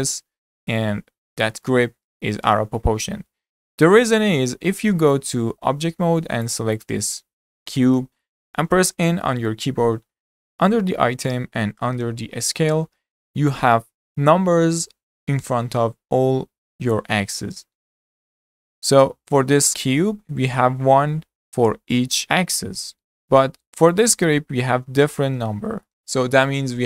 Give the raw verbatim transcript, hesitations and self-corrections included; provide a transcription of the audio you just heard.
and that grip is out of proportion. The reason is, if you go to object mode and select this cube and press N on your keyboard, under the item and under the scale, you have numbers in front of all your axes. So for this cube, we have one for each axis, but for this grip, we have different number. So that means we